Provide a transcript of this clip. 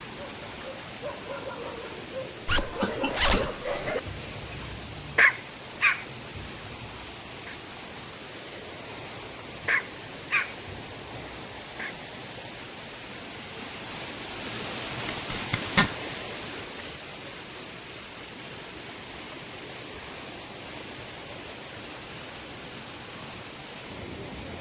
(no speech)